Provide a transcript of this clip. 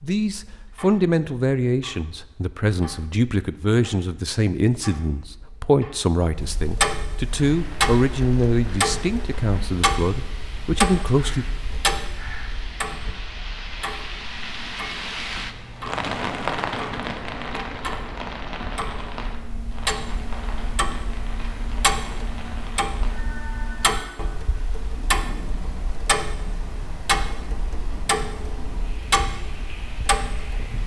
These fundamental variations in the presence of duplicate versions of the same incidents point, some writers think, to two originally distinct accounts of the flood, which have been closely